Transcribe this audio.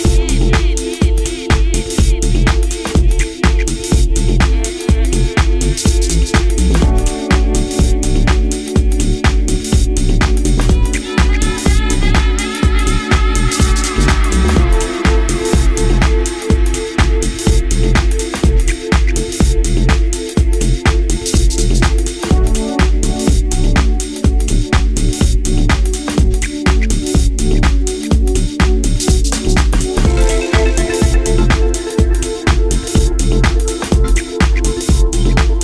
(no speech)